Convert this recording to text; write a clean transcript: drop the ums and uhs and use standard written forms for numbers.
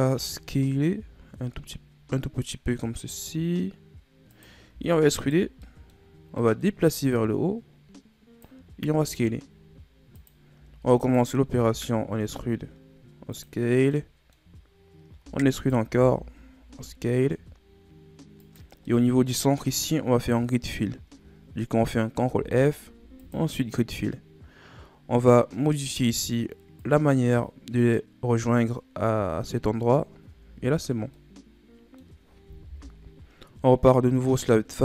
va scaler un tout petit peu comme ceci. Et on va extruder. On va déplacer vers le haut. Et on va scaler. On recommence l'opération. On extrude. On scale. On extrude encore. On scale. Et au niveau du centre ici, on va faire un grid fill. Du coup, on fait un CTRL F. Ensuite, grid fill. On va modifier ici la manière de les rejoindre à cet endroit. Et là, c'est bon. On repart de nouveau sur la